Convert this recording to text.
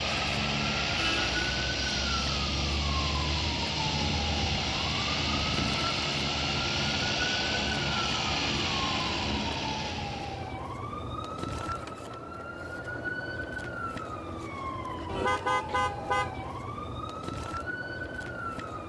(no speech)